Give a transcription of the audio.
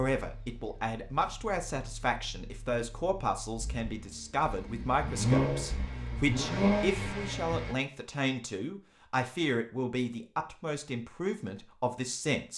However, it will add much to our satisfaction if those corpuscles can be discovered with microscopes, which, if we shall at length attain to, I fear it will be the utmost improvement of this sense.